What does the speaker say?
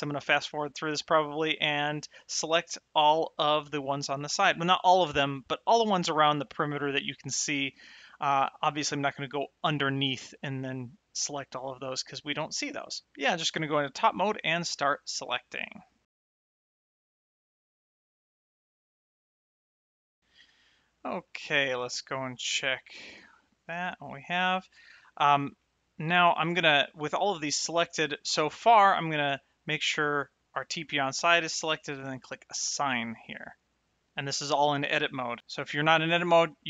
I'm going to fast forward through this probably and select all of the ones on the side. Well, not all of them, but all the ones around the perimeter that you can see. Obviously, I'm not going to go underneath and then select all of those because we don't see those. Yeah, just going to go into top mode and start selecting. Okay, let's go and check that, what we have. Now I'm gonna, with all of these selected so far, I'm gonna make sure our TP on side is selected and then click assign here. And this is all in edit mode. So if you're not in edit mode,